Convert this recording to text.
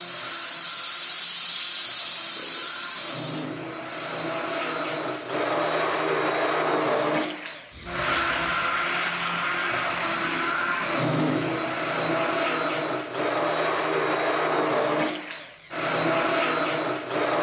(no speech)